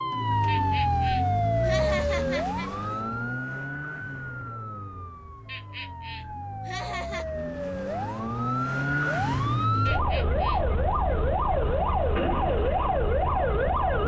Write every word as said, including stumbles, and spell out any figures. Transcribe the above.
(no speech)